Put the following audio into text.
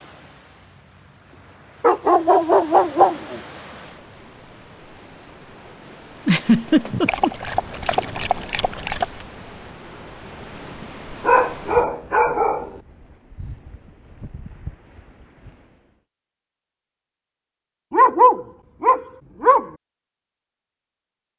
(no speech)